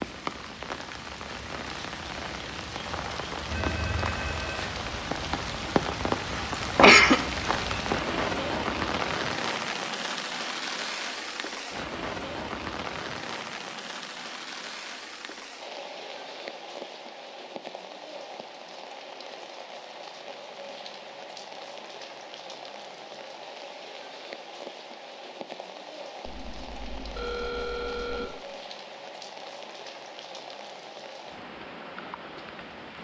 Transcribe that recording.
(no speech)